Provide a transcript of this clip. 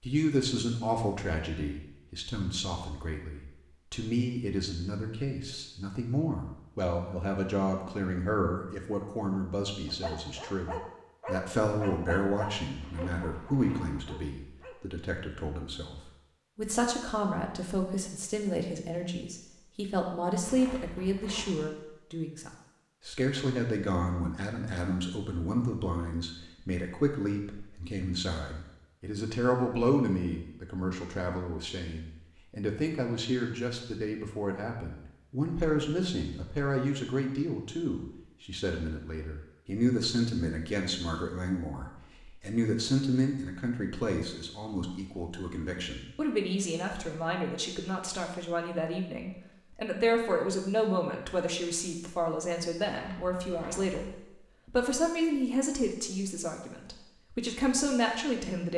To you this is an awful tragedy. His tone softened greatly. To me it is another case, nothing more. Well, he'll have a job clearing her if what Coroner Busby says is true. That fellow will bear watching, no matter who he claims to be, the detective told himself. With such a comrade to focus and stimulate his energies, he felt modestly but agreeably sure doing so. Scarcely had they gone when Adam Adams opened one of the blinds, made a quick leap, and came inside. It is a terrible blow to me, the commercial traveler was saying, and to think I was here just the day before it happened. One pair is missing, a pair I use a great deal, too, she said a minute later. He knew the sentiment against Margaret Langmore, and knew that sentiment in a country place is almost equal to a conviction. It would have been easy enough to remind her that she could not start for Joigny that evening, and that therefore it was of no moment whether she received the Farlows' answer then, or a few hours later. But for some reason he hesitated to use this argument, which had come so naturally to him the day